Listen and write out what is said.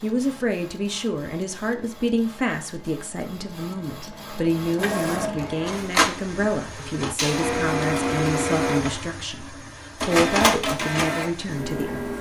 He was afraid, to be sure, and his heart was beating fast with the excitement of the moment. But he knew he must regain the magic umbrella if he would save his comrades and himself from destruction. For without it he could never return to the earth.